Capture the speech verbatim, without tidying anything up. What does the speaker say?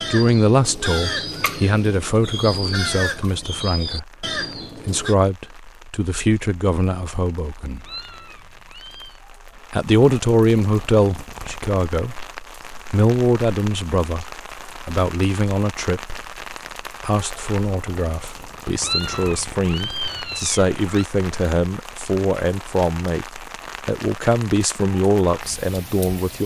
During the last tour, he handed a photograph of himself to Mister Franke, inscribed, "To the future governor of Hoboken." At the Auditorium Hotel, Chicago, Millward Adams' brother, about leaving on a trip, asked for an autograph. Best and truest friend, to say everything to him for and from me. It will come best from your lips and adorned with your